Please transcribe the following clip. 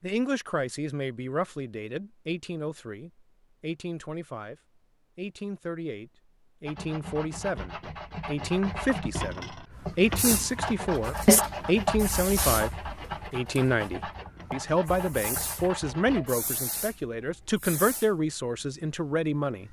The English crises may be roughly dated 1803, 1825, 1838, 1847, 1857, 1864, 1875, 1890. Held by the banks forces many brokers and speculators to convert their resources into ready money.